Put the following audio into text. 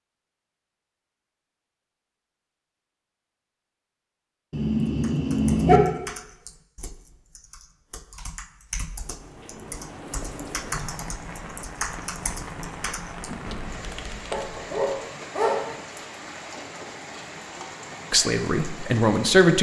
Slavery and Roman servitude